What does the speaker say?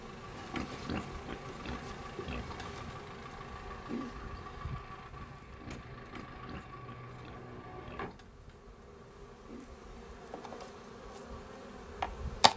(no speech)